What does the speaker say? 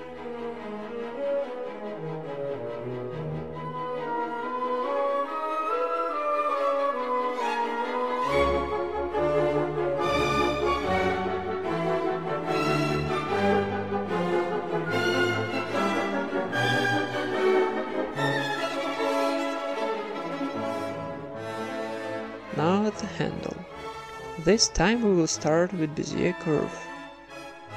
Now at the handle. This time we will start with Bezier curve.